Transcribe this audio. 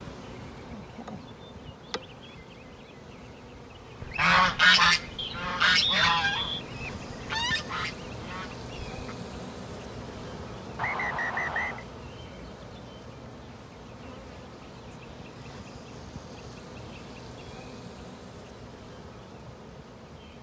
Okay.